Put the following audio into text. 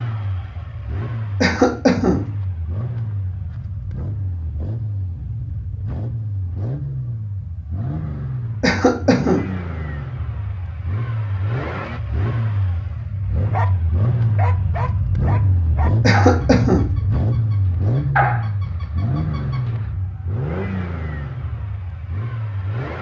(no speech)